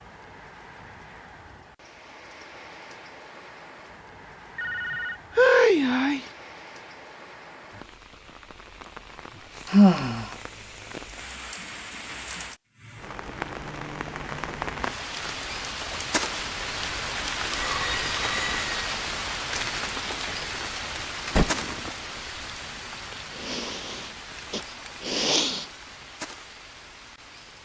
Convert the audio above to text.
Ai, ai.